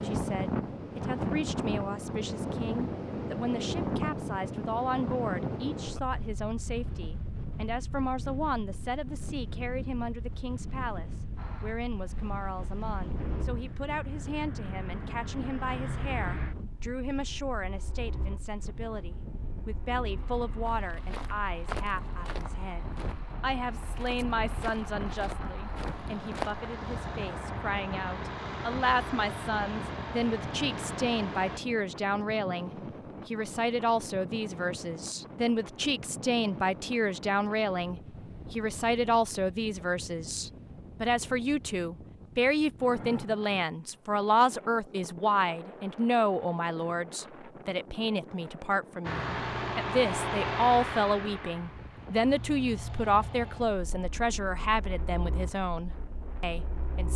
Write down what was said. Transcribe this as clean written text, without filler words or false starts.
she said, "It hath reached me, O auspicious king, that when the ship capsized with all on board, each sought his own safety. And as for Marzawan, the set of the sea carried him under the king's palace, wherein was Kamar al-Zaman. So he put out his hand to him, and catching him by his hair, drew him ashore in a state of insensibility, with belly full of water and eyes half out of his head. I have slain my sons unjustly." And he buffeted his face, crying out, "Alas, my sons!" Then with cheeks stained by tears down railing, he recited also these verses. Then with cheeks stained by tears down railing, he recited also these verses. "But as for you two, bear ye forth into the lands, for Allah's earth is wide, and know, O my lords, that it paineth me to part from you." At this they all fell a-weeping. Then the two youths put off their clothes, and the treasurer habited them with his own.